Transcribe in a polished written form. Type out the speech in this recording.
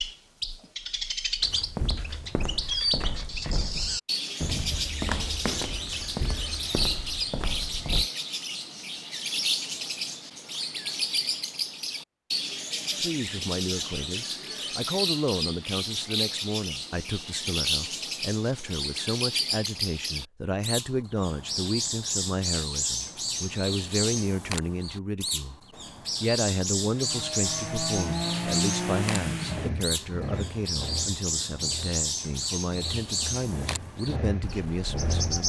Pleased with my new acquaintance, I called alone on the Countess the next morning. I took the stiletto and left her with so much agitation that I had to acknowledge the weakness of my heroism, which I was very near turning into ridicule. Yet I had the wonderful strength to perform, at least by halves, the character of a Cato until the 7th day. For my attentive kindness would have been to give me a specimen of